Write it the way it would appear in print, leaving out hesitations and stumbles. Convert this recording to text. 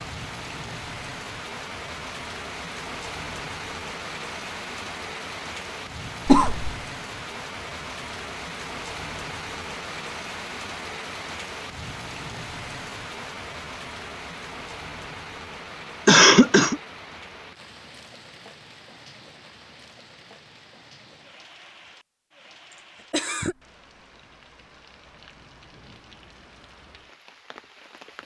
(no speech)